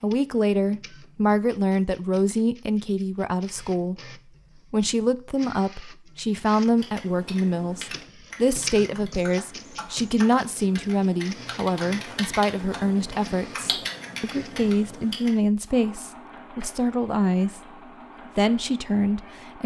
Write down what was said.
A week later, Margaret learned that Rosie and Katie were out of school. When she looked them up, she found them at work in the mills. This state of affairs she could not seem to remedy, however, in spite of her earnest efforts. Margaret gazed into the man's face with startled eyes. Then she turned